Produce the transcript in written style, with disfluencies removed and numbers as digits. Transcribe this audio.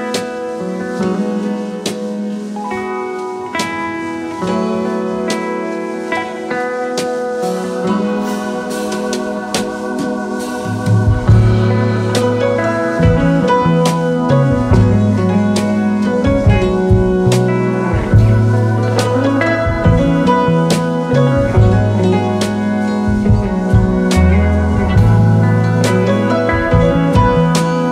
(no speech)